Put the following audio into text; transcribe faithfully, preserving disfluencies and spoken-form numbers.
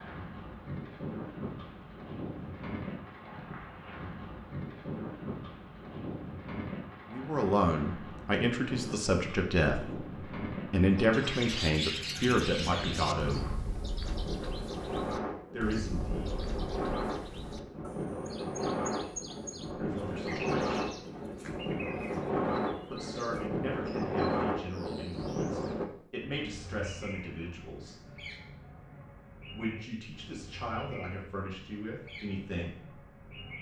We were alone. I introduced the subject of death and endeavored to maintain that the fear of it might be got over. There is indeed. But sir, it never can have any general influence. It may distress some individuals. Would you teach this child that I have furnished you with anything